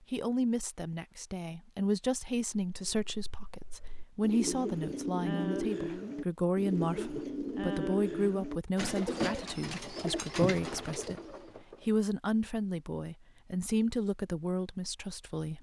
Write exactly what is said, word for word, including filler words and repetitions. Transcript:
He only missed them next day, and was just hastening to search his pockets when he saw the notes lying on the table. Grigori and Marfa. But the boy grew up with no sense of gratitude, as Grigori expressed it. He was an unfriendly boy, and seemed to look at the world mistrustfully.